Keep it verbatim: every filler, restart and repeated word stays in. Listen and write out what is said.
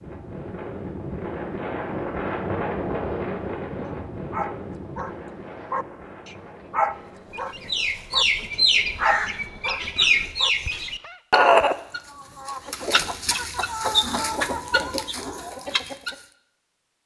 (no speech)